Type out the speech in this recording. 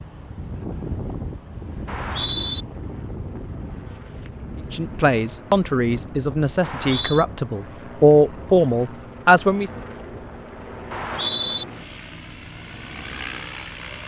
Ancient plays, Contaries is of necessity corruptible, or formal, as when we